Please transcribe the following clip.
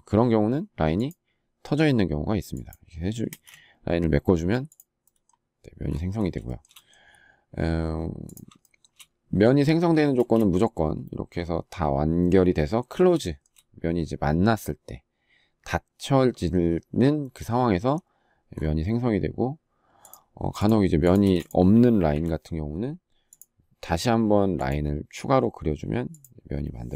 그런 경우는 라인이 터져 있는 경우가 있습니다. 이렇게 세 줄 라인을 메꿔주면 면이 생성이 되고요. 면이 생성되는 조건은 무조건 이렇게 해서 다 완결이 돼서 클로즈, 면이 이제 만났을 때 닫혀지는 그 상황에서 면이 생성이 되고, 간혹 이제 면이 없는 라인 같은 경우는 다시 한번 라인을 추가로 그려주면 면이